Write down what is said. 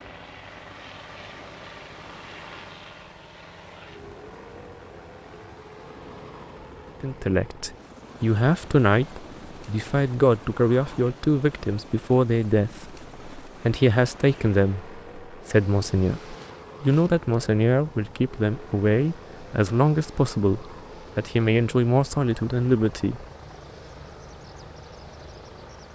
Intellect. You have tonight defied God to carry off your 2 victims before their death, and he has taken them, said Monseigneur. You know that Monseigneur will keep them away as long as possible, that he may enjoy more solitude and liberty.